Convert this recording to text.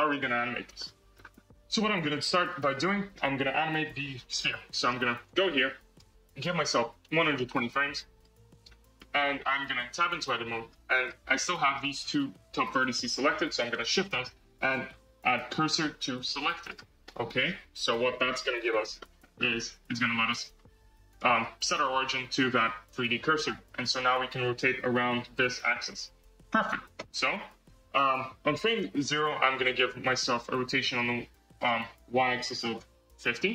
How are we going to animate this? So what I'm going to start by doing, I'm going to animate the sphere. So I'm going to go here, give myself 120 frames, and I'm going to tab into edit mode. And I still have these two top vertices selected, so I'm going to shift that and add cursor to selected. Okay, so what that's going to give us is it's going to let us set our origin to that 3D cursor. And so now we can rotate around this axis. Perfect. So on frame 0, I'm going to give myself a rotation on the y-axis of 50.